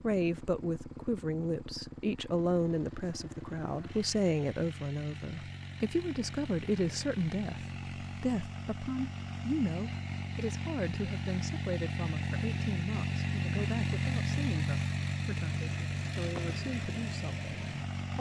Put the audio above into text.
grave but with quivering lips, each alone in the press of the crowd, was saying it over and over. "If you are discovered, it is certain death. Death upon, you know. It is hard to have been separated from her for 18 months and to go back without seeing her," returned Richard, "so it would seem to do something.